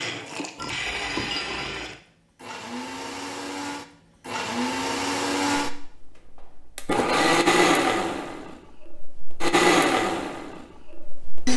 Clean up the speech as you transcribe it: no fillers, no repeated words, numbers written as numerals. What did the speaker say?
(no speech)